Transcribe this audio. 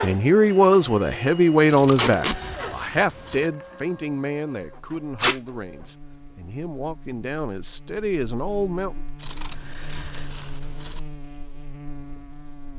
And here he was with a heavy weight on his back, a half-dead, fainting man that couldn't hold the reins, and him walking down as steady as an old mountain.